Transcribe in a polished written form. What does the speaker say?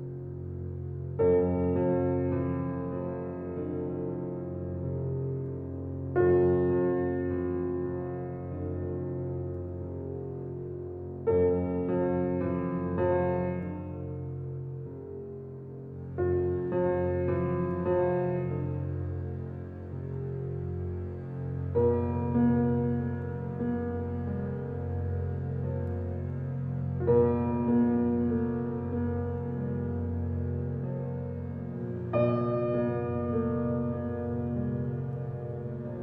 (no speech)